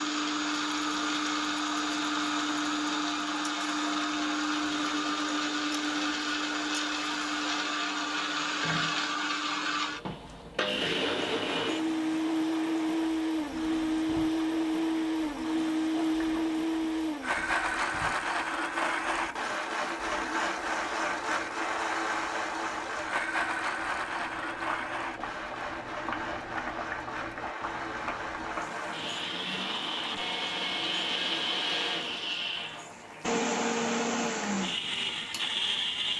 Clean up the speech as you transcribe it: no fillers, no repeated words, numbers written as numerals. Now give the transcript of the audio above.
(no speech)